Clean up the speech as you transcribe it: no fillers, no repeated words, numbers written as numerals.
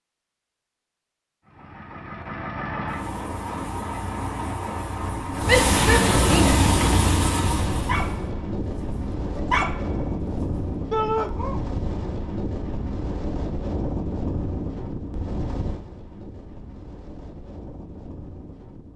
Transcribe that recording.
(no speech)